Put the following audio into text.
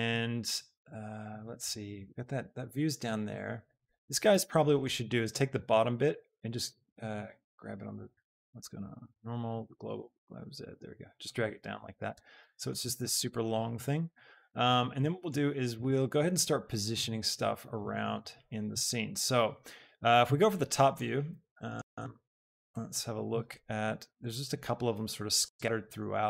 And let's see, we got that view's down there. This guy's probably what we should do is take the bottom bit and just grab it on the, what's going on? Normal, global, Z, there we go. Just drag it down like that. So it's just this super long thing. And then what we'll do is we'll go ahead and start positioning stuff around in the scene. So if we go for the top view, let's have a look at, there's just a couple of them sort of scattered throughout.